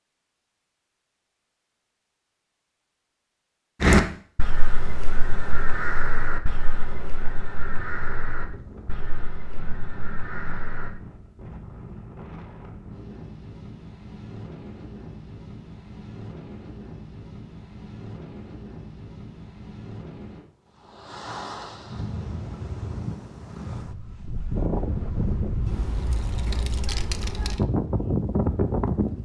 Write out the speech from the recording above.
(no speech)